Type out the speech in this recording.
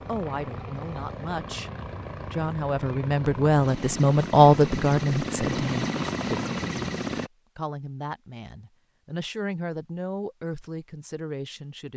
"Oh, I don't know, not much." John, however, remembered well at this moment all that the gardener had said to him, calling him that man, and assuring her that no earthly consideration should